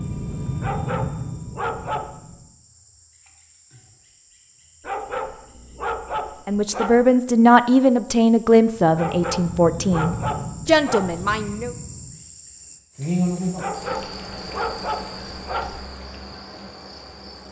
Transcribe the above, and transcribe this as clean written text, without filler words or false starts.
and which the Bourbons did not even obtain a glimpse of in 1814. Gentlemen, my note.